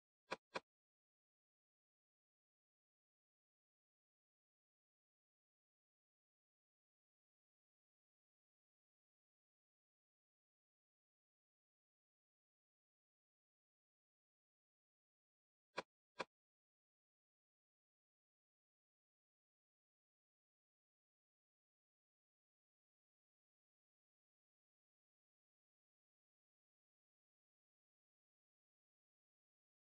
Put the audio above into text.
(no speech)